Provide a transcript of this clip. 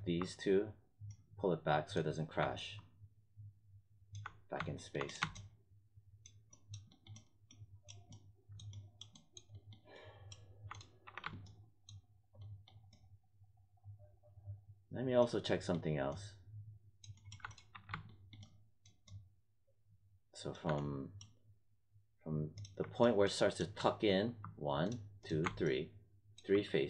these two, pull it back so it doesn't crash back in space. Let me also check something else. So from the point where it starts to tuck in, 1, 2, 3 faces.